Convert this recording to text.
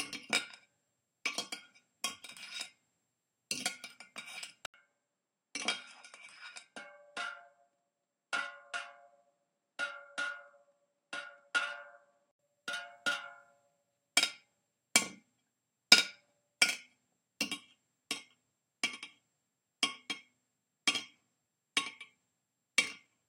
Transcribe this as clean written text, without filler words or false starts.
(no speech)